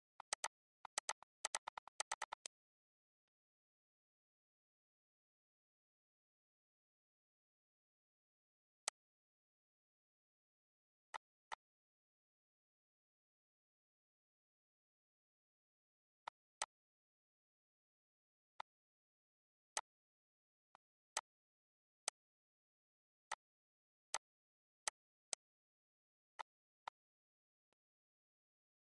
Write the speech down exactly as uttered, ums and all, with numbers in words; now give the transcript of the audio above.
(no speech)